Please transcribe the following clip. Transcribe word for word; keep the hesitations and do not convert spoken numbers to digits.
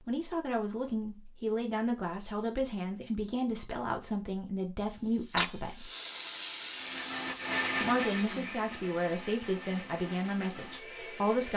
When he saw that I was looking, he laid down the glass, held up his hands, and began to spell out something in the deaf-mute alphabet. "Martin, Missus Saxby were at a safe distance. I began my message. All the